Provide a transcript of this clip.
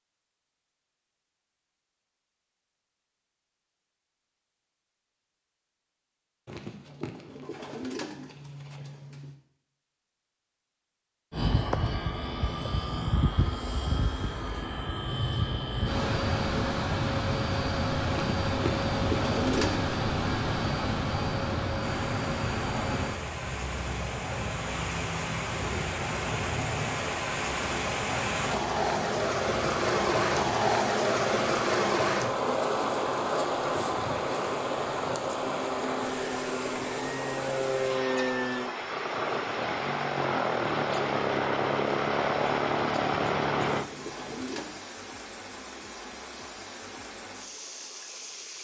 (no speech)